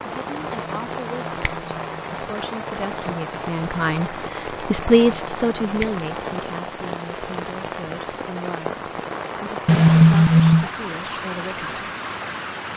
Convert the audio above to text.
That awful wisdom which proportions the destinies of mankind is pleased so to humiliate and cast beyond the tender of good and wise into some selfish, the foolish, or the wicked.